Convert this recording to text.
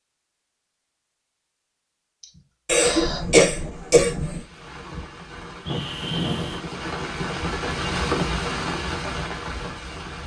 (no speech)